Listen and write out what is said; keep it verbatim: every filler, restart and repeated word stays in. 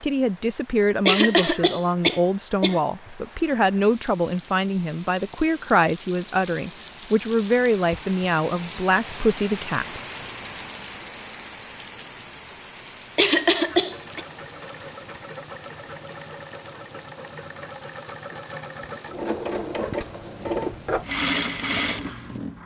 Kitty had disappeared among the bushes along the old stone wall, but Peter had no trouble in finding him by the queer cries he was uttering, which were very like the meow of Black Pussy the cat.